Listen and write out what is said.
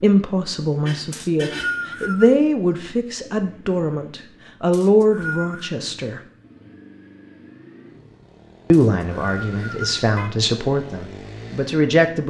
Impossible, my Sophia. They would fix a Dormant, a Lord Rochester. A new line of argument is found to support them, but to reject the